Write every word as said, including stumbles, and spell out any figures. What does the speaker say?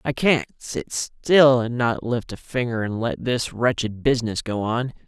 I can't sit still and not lift a finger and let this wretched business go on.